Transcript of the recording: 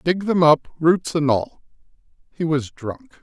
Dig them up, roots and all. He was drunk.